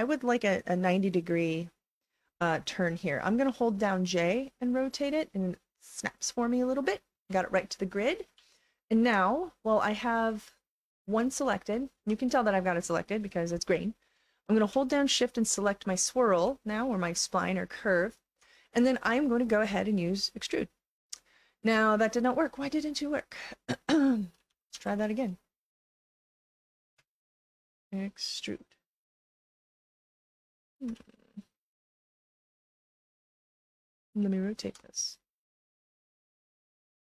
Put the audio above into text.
I would like a 90-degree turn here. I'm going to hold down J and rotate it, and it snaps for me a little bit. Got it right to the grid. And now, well, I have one selected. You can tell that I've got it selected because it's green. I'm going to hold down Shift and select my swirl now, or my spline or curve. And then I'm going to go ahead and use extrude. Now that did not work. Why didn't you work? Let's try that again. Extrude. Let me rotate this.